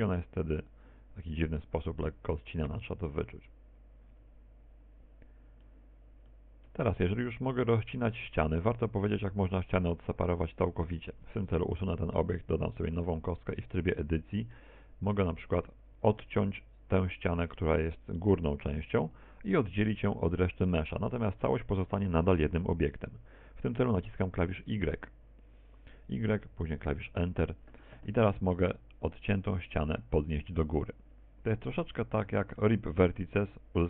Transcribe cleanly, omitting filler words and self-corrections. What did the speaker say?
I ona jest wtedy w taki dziwny sposób lekko odcinana, trzeba to wyczuć. Teraz, jeżeli już mogę rozcinać ściany, warto powiedzieć, jak można ściany odseparować całkowicie. W tym celu usunę ten obiekt, dodam sobie nową kostkę i w trybie edycji mogę na przykład odciąć tę ścianę, która jest górną częścią i oddzielić ją od reszty mesza, natomiast całość pozostanie nadal jednym obiektem. W tym celu naciskam klawisz Y, później klawisz Enter i teraz mogę odciętą ścianę podnieść do góry. To jest troszeczkę tak jak Rip Vertices